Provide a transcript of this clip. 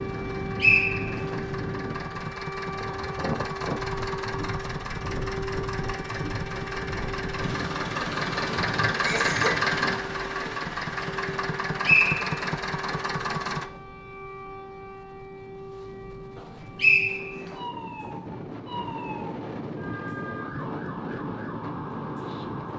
(no speech)